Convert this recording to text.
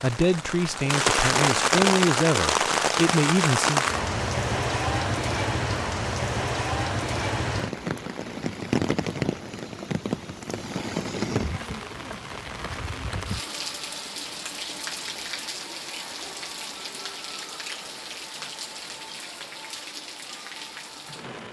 A dead tree stands apparently as friendly as ever. It may even seem...